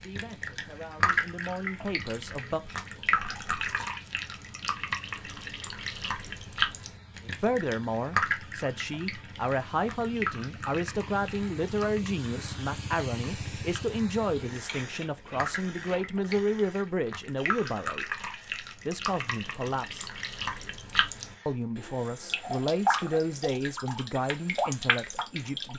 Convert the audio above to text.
events surrounding in the morning papers of Bangkok. Furthermore, said she, our highfalutin, aristocratic literary genius, macaroni, is to enjoy the distinction of crossing the great Missouri River Bridge in a wheelbarrow. This cognitive collapse volume before us relates to those days when the guiding intellect of Egypt